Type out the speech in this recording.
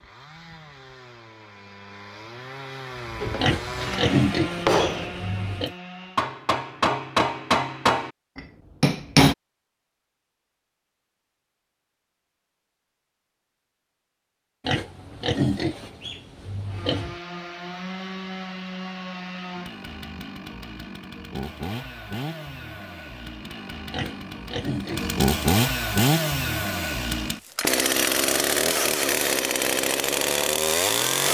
(no speech)